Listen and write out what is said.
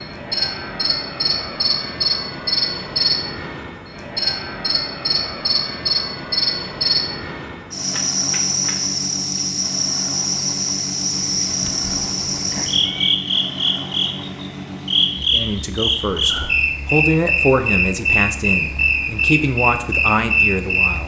To go first, holding it for him as he passed in, and keeping watch with eye and ear the while.